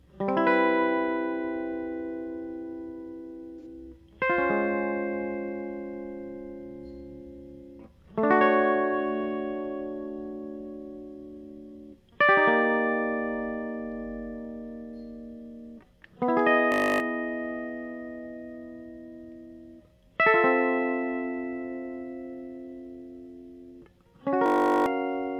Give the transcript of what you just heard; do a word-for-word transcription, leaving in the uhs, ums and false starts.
(no speech)